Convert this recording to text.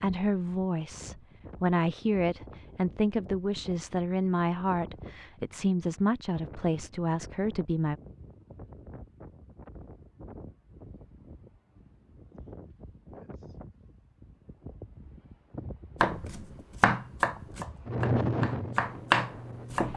And her voice, when I hear it and think of the wishes that are in my heart, it seems as much out of place to ask her to be my...